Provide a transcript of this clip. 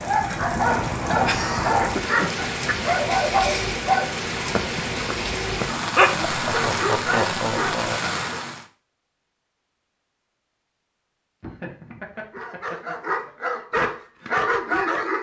(no speech)